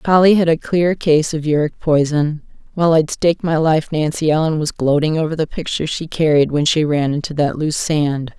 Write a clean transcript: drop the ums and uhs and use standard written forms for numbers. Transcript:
Polly had a clear case of uric poison. While I'd stake my life Nancy Ellen was gloating over the picture she carried when she ran into that loose sand.